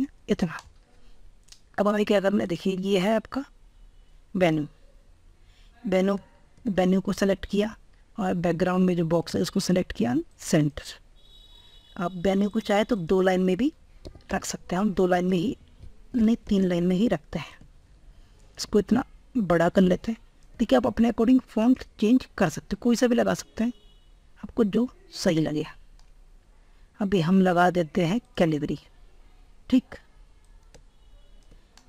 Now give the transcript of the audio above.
इतना। अब हमें क्या करना है, देखिए ये है आपका वेन्यू को सेलेक्ट किया और बैकग्राउंड में जो बॉक्स है उसको सेलेक्ट किया सेंटर। अब वेन्यू को चाहे तो 2 लाइन में भी रख सकते हैं, हम 2 लाइन में ही नहीं 3 लाइन में ही रखते हैं। इसको इतना बड़ा कर लेते हैं। ठीक है, आप अपने अकॉर्डिंग फॉन्ट चेंज कर सकते हैं, कोई सा भी लगा सकते हैं आपको जो सही लगे। अभी हम लगा देते हैं कैलिबरी। ठीक,